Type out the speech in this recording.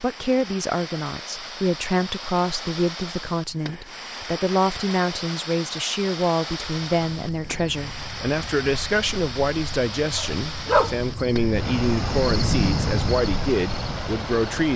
What cared these Argonauts? We had tramped across the width of the continent, that the lofty mountains raised a sheer wall between them and their treasure. And after a discussion of Whitey's digestion, Sam claiming that eating corn seeds, as Whitey did, would grow trees